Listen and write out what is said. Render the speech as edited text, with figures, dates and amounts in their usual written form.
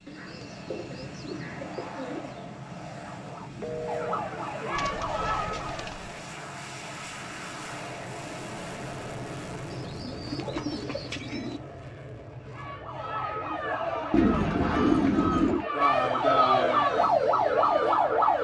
(no speech)